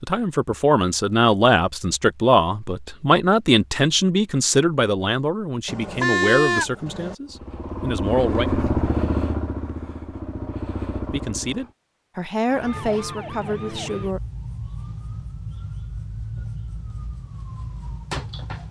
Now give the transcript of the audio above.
The time for performance had now lapsed in strict law, but might not the intention be considered by the landlord when she became aware of the circumstances? And his moral right be conceded? Her hair and face were covered with sugar.